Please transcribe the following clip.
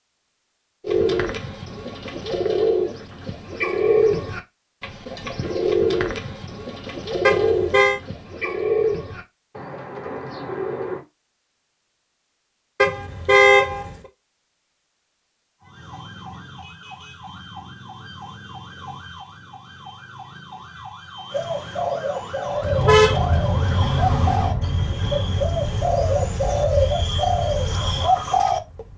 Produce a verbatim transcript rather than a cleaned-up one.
(no speech)